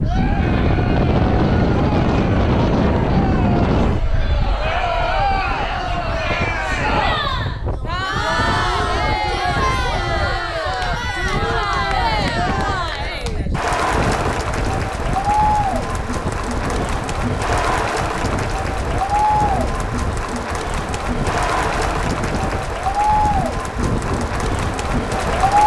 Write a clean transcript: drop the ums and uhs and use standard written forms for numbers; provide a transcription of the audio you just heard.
(no speech)